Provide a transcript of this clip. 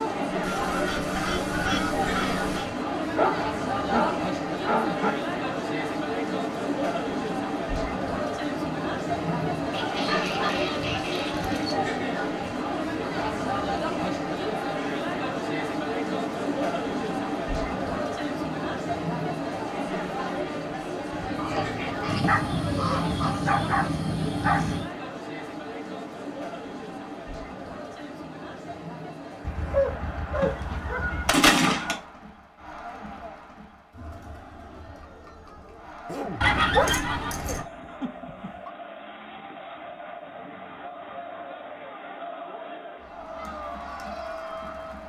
(no speech)